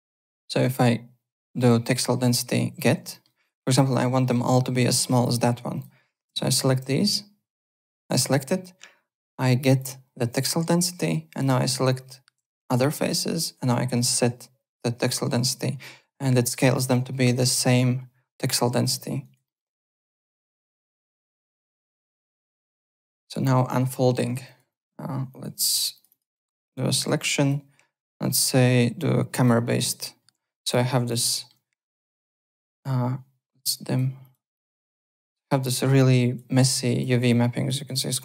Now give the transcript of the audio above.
So if I do textile density get, for example, I want them all to be as small as that one. So I select these, I select it, I get the textile density, and now I select other faces, and now I can set the textile density, and it scales them to be the same textile density. So now unfolding, let's do a selection, let's say do a camera-based. So I have this, let's dim. Have this really messy UV mapping, as you can see, it's